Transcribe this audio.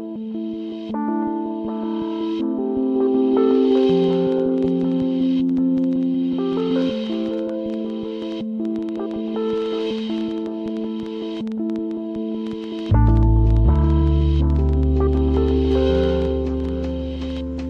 (no speech)